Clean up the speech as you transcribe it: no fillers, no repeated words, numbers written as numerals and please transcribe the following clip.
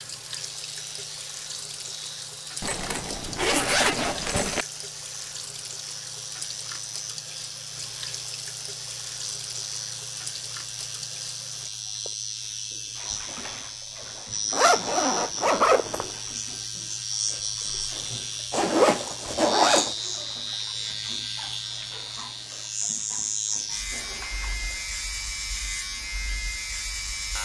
(no speech)